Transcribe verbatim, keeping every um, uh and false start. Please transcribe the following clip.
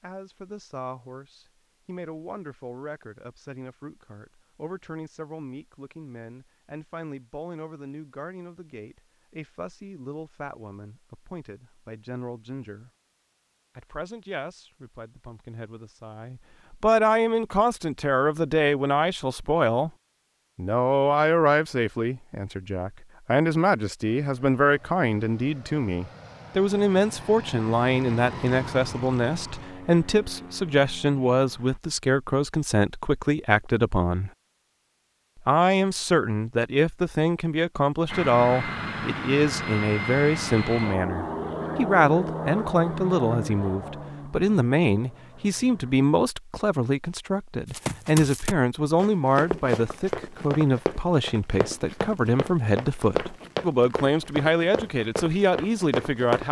As for the Sawhorse, he made a wonderful record, upsetting a fruit cart, overturning several meek-looking men, and finally bowling over the new guardian of the gate, a fussy little fat woman, appointed by General Ginger. "At present, yes," replied the Pumpkinhead with a sigh, "but I am in constant terror of the day when I shall spoil." "No, I arrived safely," answered Jack, "and His Majesty has been very kind indeed to me." There was an immense fortune lying in that inaccessible nest, and Tip's suggestion was, with the Scarecrow's consent, quickly acted upon. I am certain that if the thing can be accomplished at all, it is in a very simple manner. He rattled and clanked a little as he moved, but in the main he seemed to be most cleverly constructed, and his appearance was only marred by the thick coating of polishing paste that covered him from head to foot. Wigglebug claims to be highly educated, so he ought easily to figure out how